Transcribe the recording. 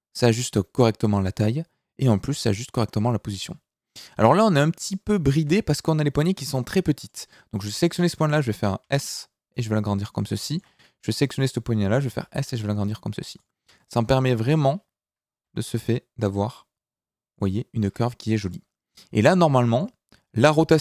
ça ajuste correctement la taille, et en plus, ça ajuste correctement la position. Alors là, on est un petit peu bridé parce qu'on a les poignées qui sont très petites. Donc je vais sélectionner ce point-là, je vais faire un S, et je vais l'agrandir comme ceci. Je vais sélectionner cette poignée-là, je vais faire S, et je vais l'agrandir comme ceci. Ça me permet vraiment, de ce fait, d'avoir, vous voyez, une curve qui est jolie. Et là, normalement, la rotation